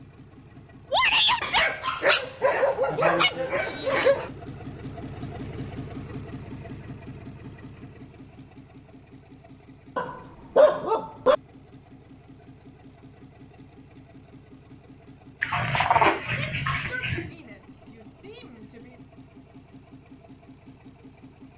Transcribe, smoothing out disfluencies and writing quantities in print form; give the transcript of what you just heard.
What are you doing? Venus, you seem to be...